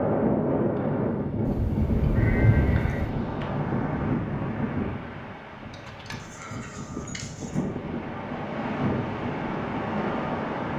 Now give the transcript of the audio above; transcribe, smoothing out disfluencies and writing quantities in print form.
(no speech)